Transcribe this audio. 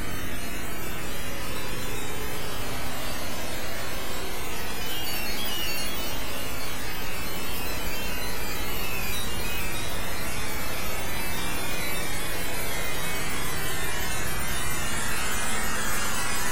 (no speech)